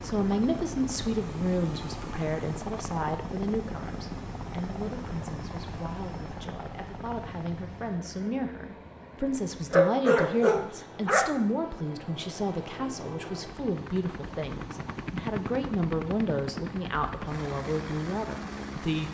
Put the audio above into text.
So a magnificent suite of rooms was prepared and set aside for the newcomers, and the little princess was wild with joy at the thought of having her friends so near her. The princess was delighted to hear this, and still more pleased when she saw the castle, which was full of beautiful things, and had a great number of windows looking out upon the lovely blue water. "The